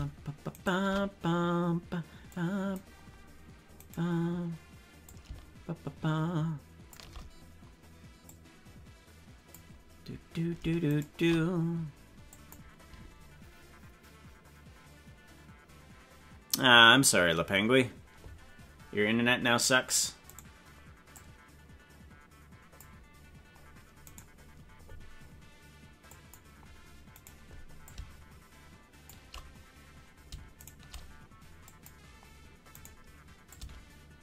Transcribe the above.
I'm sorry, LaPengui. Your internet now sucks.